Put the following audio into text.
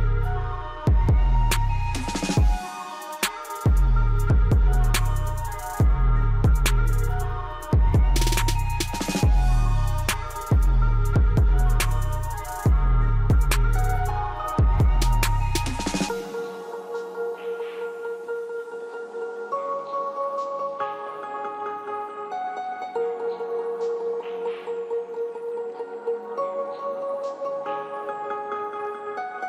(no speech)